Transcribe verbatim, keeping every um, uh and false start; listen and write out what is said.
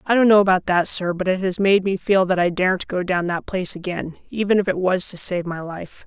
"I don't know about that, sir, but it has made me feel that I daren't go down that place again, even if it was to save my life."